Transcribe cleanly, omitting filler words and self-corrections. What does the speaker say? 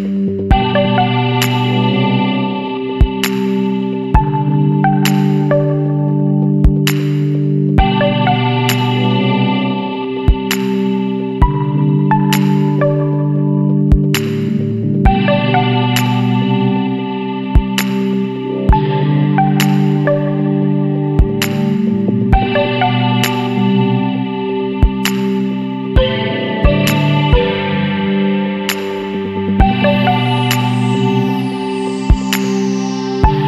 (no speech)